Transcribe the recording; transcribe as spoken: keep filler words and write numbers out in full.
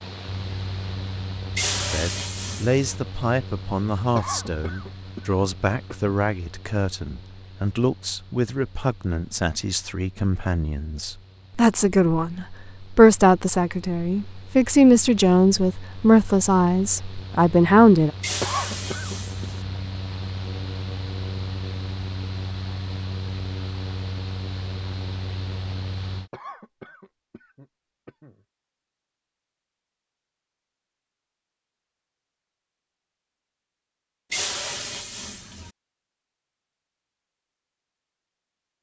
Bed lays the pipe upon the hearthstone, draws back the ragged curtain, and looks with repugnance at his three companions. "That's a good one," burst out the secretary, fixing Mister Jones with mirthless eyes. "I've been hounded."